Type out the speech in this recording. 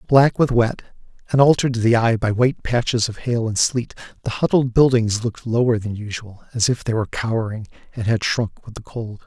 Black with wet, and altered to the eye by white patches of hail and sleet, the huddled buildings looked lower than usual, as if they were cowering and had shrunk with the cold.